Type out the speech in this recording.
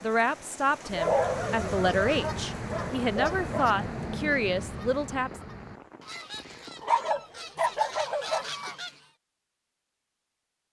The rap stopped him at the letter H. He had never thought curious little taps.